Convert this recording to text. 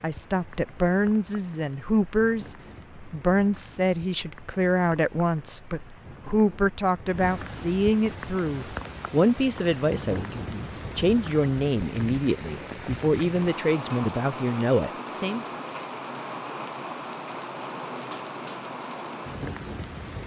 I stopped at Burns's and Hooper's. Burns said he should clear out at once, but Hooper talked about seeing it through. One piece of advice I would give you: change your name immediately, before even the tradesmen about here know it. Same.